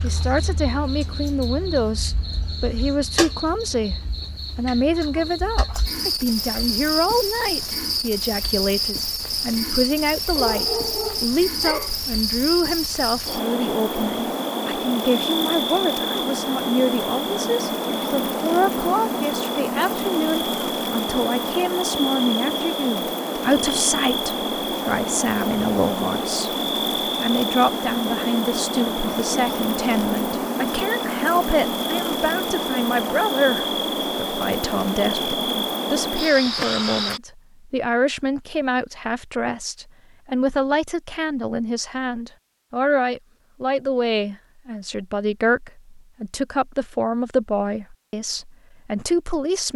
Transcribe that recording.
He started to help me clean the windows, but he was too clumsy, and I made him give it up. I've been down here all night, he ejaculated, and putting out the light, leaped up and drew himself through the opening. I can give you my word I was not near the offices from 4 o'clock yesterday afternoon until I came this morning after you. Out of sight, cried Sam in a low voice, and they dropped down behind the stoop of the second tenement. I can't help it, I am bound to find my brother, replied Tom desperately. Disappearing for a moment, the Irishman came out half-dressed, and with a lighted candle in his hand. All right, light the way, answered Buddy Girk, and took up the form of the boy. Yes, and 2 policemen